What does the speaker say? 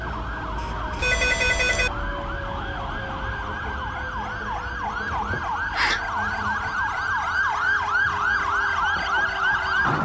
(no speech)